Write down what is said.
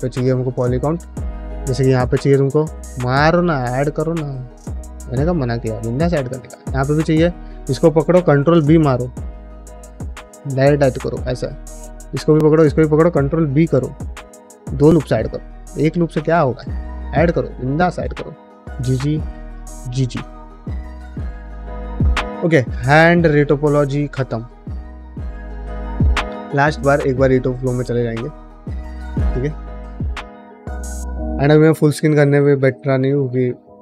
पे चाहिए हमको पॉलीकाउंट, जैसे कि यहाँ पे चाहिए तुमको, मारो ना, ऐड करो ना, मैंने कहा मना किया, बिंदास ऐड करने का। यहाँ पे भी चाहिए, इसको पकड़ो कंट्रोल बी मारो, डायरेक्ट ऐड करो ऐसा, इसको भी पकड़ो, इसको भी पकड़ो, कंट्रोल बी करो, 2 लूप से ऐड करो, 1 लूप से क्या होगा, ऐड करो, बिंदास ऐड करो, जी। ओके, हैंड रिटोपोलॉजी खत्म। लास्ट बार एक बार रिटो फ्लो में चले जाएंगे, ठीक है। एंड अभी मैं फुल स्क्रीन करने में बैठ रहा नहीं हूँ कि